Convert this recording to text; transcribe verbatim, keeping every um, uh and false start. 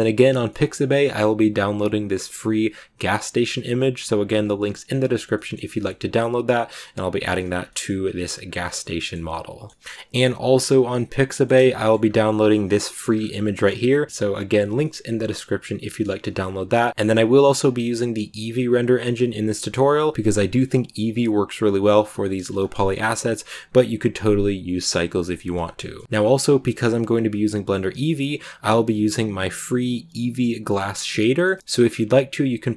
And again, on Pixabay, I will be downloading this free gas station image. So again, the link's in the description if you'd like to download that, and I'll be adding that to this gas station model. And also on Pixabay, I will be downloading this free image right here. So again, links in the description if you'd like to download that. And then I will also be using the Eevee render engine in this tutorial because I do think Eevee works really well for these low poly assets, but you could totally use Cycles if you want to. Now also, because I'm going to be using Blender Eevee, I'll be using my free Eevee glass shader. So if you'd like to, you can